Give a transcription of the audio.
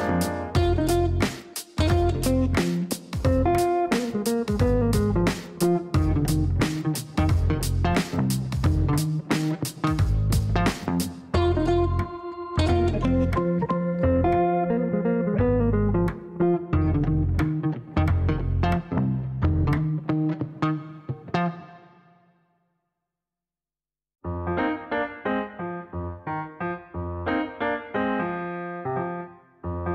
(no speech)